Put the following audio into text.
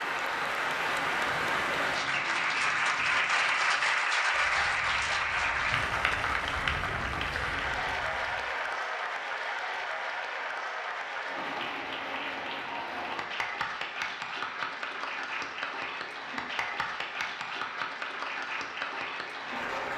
(no speech)